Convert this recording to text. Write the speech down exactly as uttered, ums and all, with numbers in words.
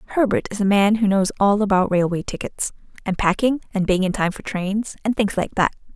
Herbert is a man who knows all about railway tickets, and packing, and being in time for trains, and things like that.